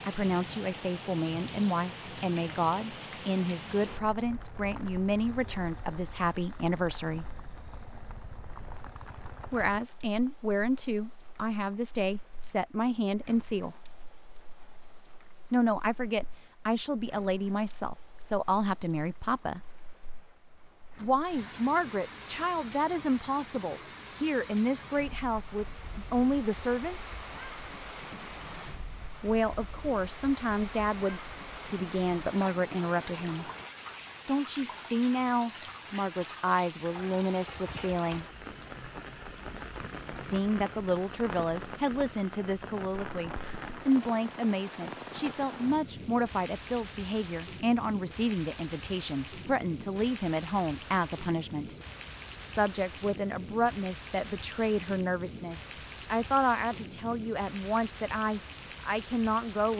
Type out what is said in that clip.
I pronounce you a faithful man and wife, and may God, in his good providence, grant you many returns of this happy anniversary. Whereas and whereunto I have this day set my hand and seal. No, I forget. I shall be a lady myself, so I'll have to marry Papa. Why, Margaret, child, that is impossible. Here in this great house with only the servants? Well, of course, sometimes Dad would... he began, but Margaret interrupted him. Don't you see now? Margaret's eyes were luminous with feeling. Seeing that the little Travillas had listened to this colloquy in blank amazement, she felt much mortified at Phil's behavior, and on receiving the invitation, threatened to leave him at home as a punishment. Subject with an abruptness that betrayed her nervousness. I thought I ought to tell you at once that I cannot go